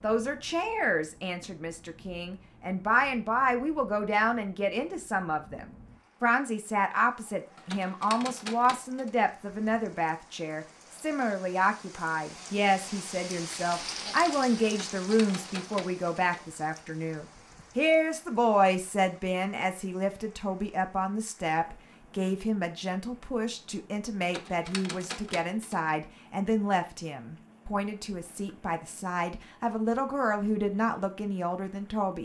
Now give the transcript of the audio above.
"Those are chairs," answered Mr. King, "and by we will go down and get into some of them." Phronsie sat opposite him, almost lost in the depths of another bath chair, similarly occupied. "Yes," he said to himself, "I will engage the rooms before we go back this afternoon." "Here's the boy," said Ben, as he lifted Toby up on the step, gave him a gentle push to intimate that he was to get inside, and then left him. Pointed to a seat by the side of a little girl who did not look any older than Toby.